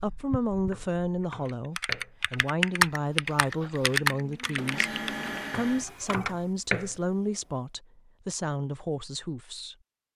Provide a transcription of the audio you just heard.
Up from among the fern in the hollow, and winding by the bridle road among the trees, comes sometimes to this lonely spot the sound of horses' hoofs.